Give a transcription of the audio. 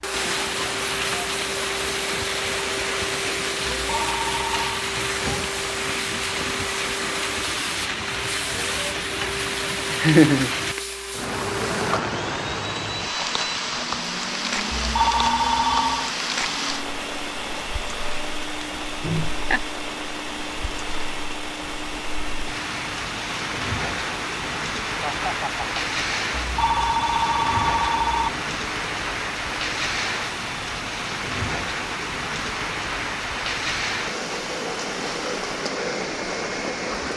(no speech)